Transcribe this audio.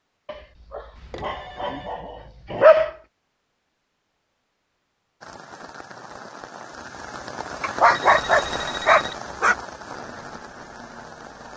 (no speech)